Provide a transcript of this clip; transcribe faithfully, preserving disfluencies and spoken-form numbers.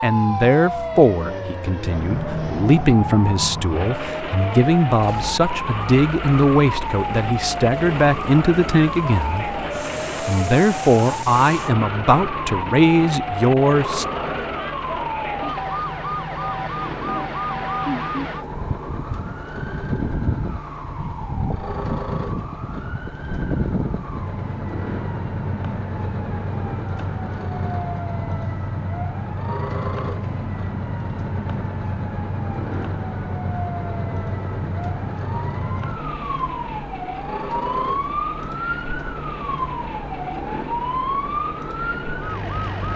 And therefore," he continued, leaping from his stool, and giving Bob such a dig in the waistcoat that he staggered back into the tank again, "and therefore I am about to raise your s—"